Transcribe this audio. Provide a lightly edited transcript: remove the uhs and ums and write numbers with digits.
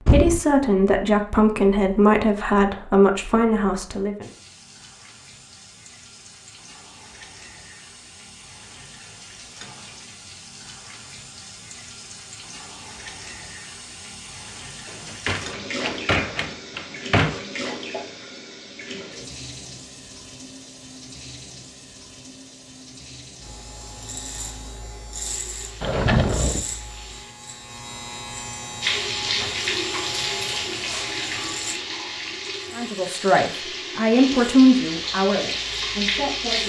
It is certain that Jack Pumpkinhead might have had a much finer house to live in. Strife. I importuned you hourly, and set forth